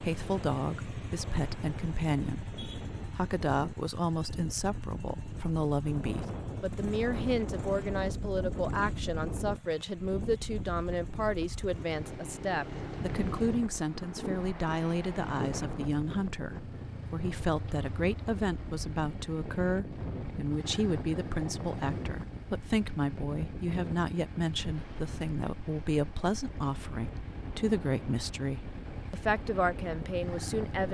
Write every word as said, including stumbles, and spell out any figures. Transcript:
faithful dog, his pet and companion. Hakadah was almost inseparable from the loving beast. But the mere hint of organized political action on suffrage had moved the two dominant parties to advance a step. The concluding sentence fairly dilated the eyes of the young hunter, for he felt that a great event was about to occur in which he would be the principal actor. But think, my boy, you have not yet mentioned the thing that will be a pleasant offering to the great mystery. The effect of our campaign was soon evident.